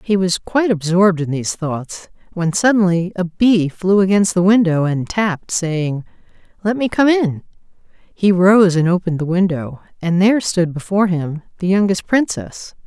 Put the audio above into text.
He was quite absorbed in these thoughts when suddenly a bee flew against the window and tapped, saying, "Let me come in." He rose and opened the window, and there stood before him the youngest princess.